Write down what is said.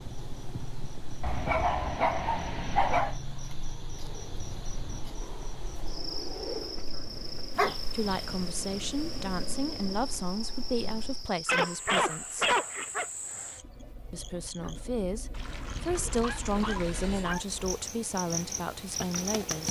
To like conversation, dancing and love songs would be out of place in his presence. His personal fears, there is still stronger reason an artist ought to be silent about his own labours.